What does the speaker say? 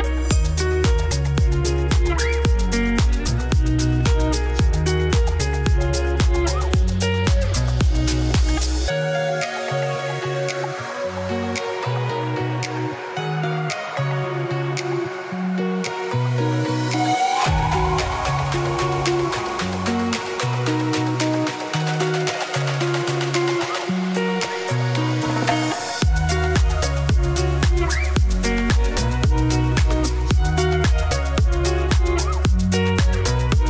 (no speech)